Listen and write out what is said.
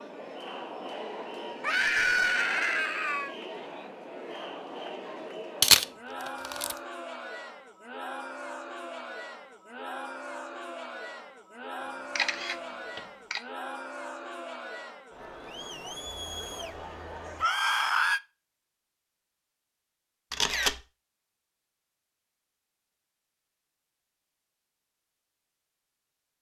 (no speech)